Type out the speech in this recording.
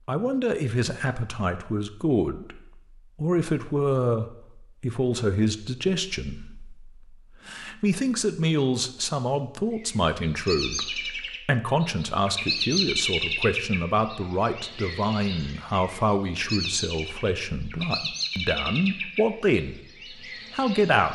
I wonder if his appetite was good, or if also his digestion. Methinks at meals some odd thoughts might intrude, and conscience ask a curious sort of question about the right divine, how far we should sell flesh and blood. Done? What then? How get out?